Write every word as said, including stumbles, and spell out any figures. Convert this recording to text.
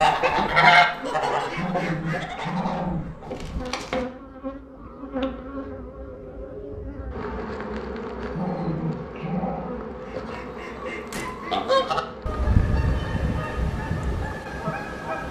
(no speech)